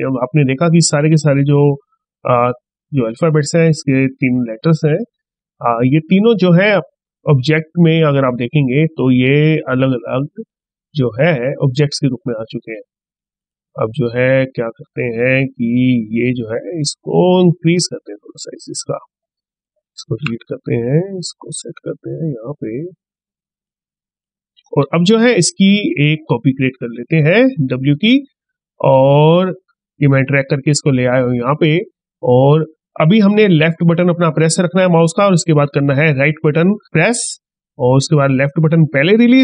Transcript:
आपने देखा कि सारे के सारे जो अल्फाबेट्स हैं, इसके 3 लेटर्स हैं, ये तीनों जो है ऑब्जेक्ट में अगर आप देखेंगे तो ये अलग अलग जो है ऑब्जेक्ट्स के रूप में आ चुके हैं। अब जो है क्या करते हैं कि ये जो है इसको इंक्रीज करते हैं थोड़ा सा, इसका इसको डिलीट करते हैं, इसको सेट करते हैं यहाँ पे, और अब जो है इसकी एक कॉपी क्रिएट कर लेते हैं W की, और ये मैं ड्रैग करके इसको ले आया हूँ यहाँ पे। और अभी हमने लेफ्ट बटन अपना प्रेस रखना है माउस का, और उसके बाद करना है राइट बटन प्रेस, और उसके बाद लेफ्ट बटन पहले रिलीज